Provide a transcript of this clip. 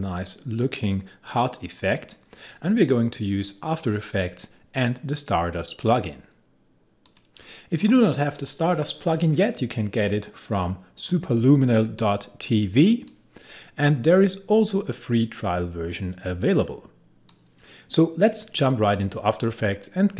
nice looking hot effect, and we're going to use After Effects and the Stardust plugin. If you do not have the Stardust plugin yet, you can get it from superluminal.tv, and there is also a free trial version available. So let's jump right into After Effects and